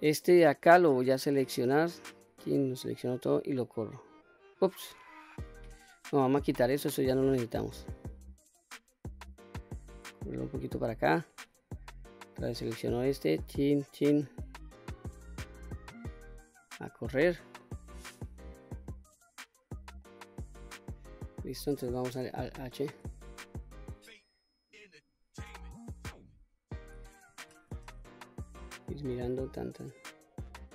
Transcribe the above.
Este de acá lo voy a seleccionar. Aquí lo selecciono todo y lo corro. Ups. No, vamos a quitar eso ya no lo necesitamos. Un poquito para acá. Otra vez selecciono este. Chin. A correr. Listo, entonces vamos al H. Ir mirando tan.